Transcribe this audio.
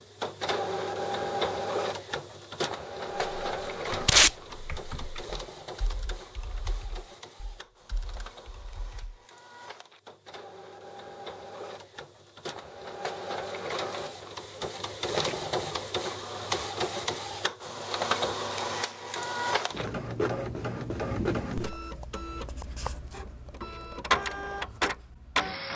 (no speech)